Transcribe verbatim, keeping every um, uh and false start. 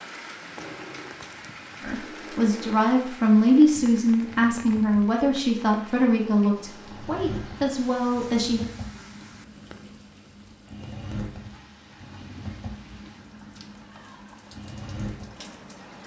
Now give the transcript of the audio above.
was derived from Lady Susan asking her whether she thought Frederica looked quite as well as she